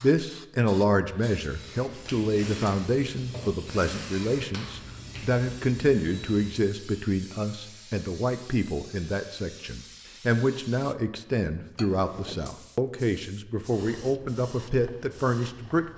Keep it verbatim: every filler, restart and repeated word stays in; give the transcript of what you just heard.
This, in a large measure, helped to lay the foundation for the pleasant relations that have continued to exist between us and the white people in that section, and which now extend throughout the South. Locations before we opened up a pit that furnished brick